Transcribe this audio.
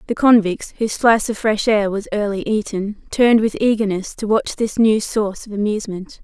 The convicts, whose slice of fresh air was early eaten, turned with eagerness to watch this new source of amusement.